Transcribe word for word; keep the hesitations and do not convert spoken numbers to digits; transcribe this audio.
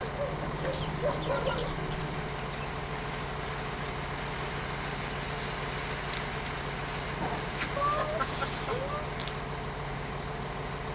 (no speech)